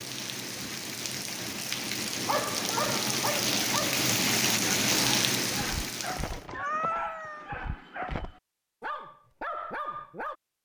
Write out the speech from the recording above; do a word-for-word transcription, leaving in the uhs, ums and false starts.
(no speech)